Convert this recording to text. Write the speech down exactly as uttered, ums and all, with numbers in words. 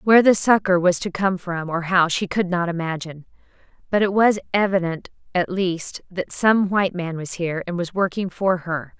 Where the succor was to come from or how she could not imagine, but it was evident, at least, that some white man was here and was working for her.